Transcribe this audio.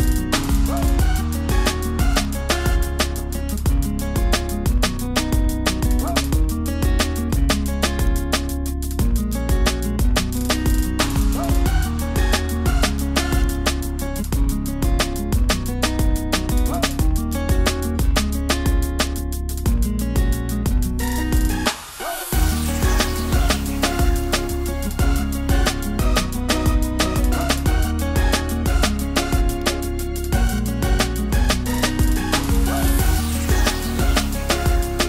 (no speech)